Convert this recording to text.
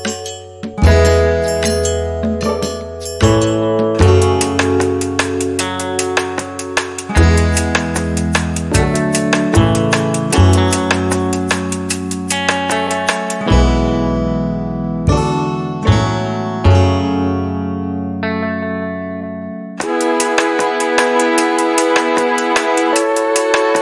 (no speech)